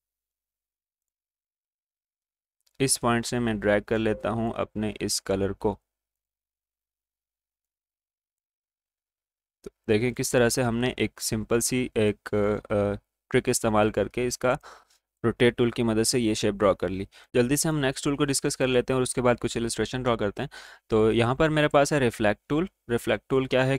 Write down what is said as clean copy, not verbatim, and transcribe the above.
इस पॉइंट से मैं ड्रैग कर लेता हूँ अपने इस कलर को। तो देखें किस तरह से हमने एक सिंपल सी एक ट्रिक इस्तेमाल करके इसका रोटेट टूल की मदद से ये शेप ड्रॉ कर ली। जल्दी से हम नेक्स्ट टूल को डिस्कस कर लेते हैं और उसके बाद कुछ इलस्ट्रेशन ड्रॉ करते हैं। तो यहाँ पर मेरे पास है रिफ्लेक्ट टूल। रिफ्लेक्ट टूल क्या है